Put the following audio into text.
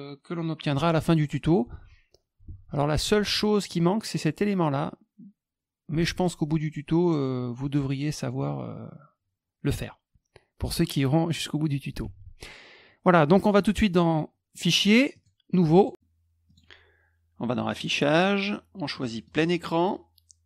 que l'on obtiendra à la fin du tuto. Alors la seule chose qui manque, c'est cet élément-là, mais je pense qu'au bout du tuto, vous devriez savoir le faire, pour ceux qui iront jusqu'au bout du tuto. Voilà, donc on va tout de suite dans Fichier, Nouveau, on va dans Affichage, on choisit Plein écran,